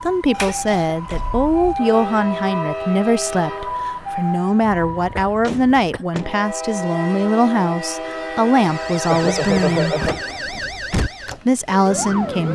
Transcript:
Some people said that old Johann Heinrich never slept, for no matter what hour of the night went past his lonely little house, a lamp was always burning. Miss Allison came